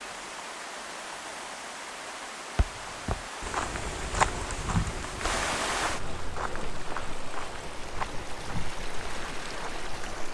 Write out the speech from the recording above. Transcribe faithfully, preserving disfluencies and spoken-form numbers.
(no speech)